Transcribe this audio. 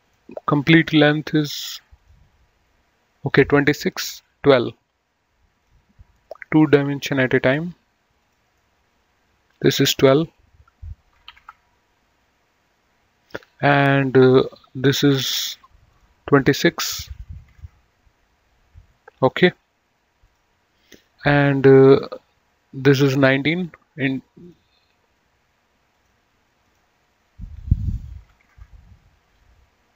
complete length is okay, 26, 12. 2 dimension at a time. This is 12. And this is 26. Okay. And this is 19 in